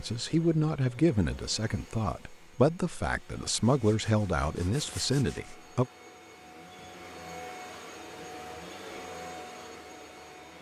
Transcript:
circumstances, he would not have given it a second thought. But the fact that the smugglers held out in this vicinity